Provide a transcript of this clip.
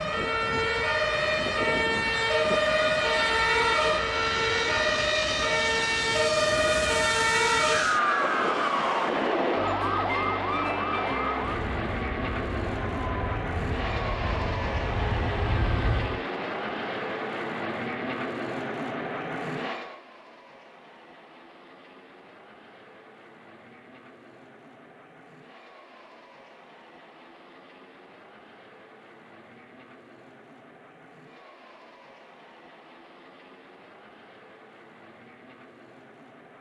(no speech)